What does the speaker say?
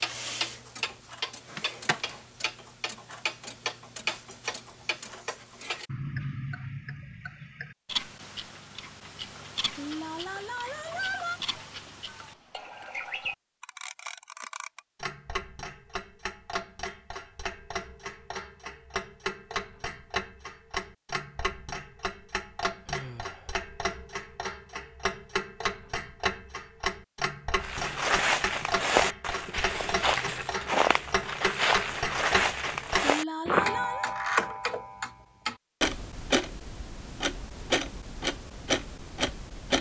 (no speech)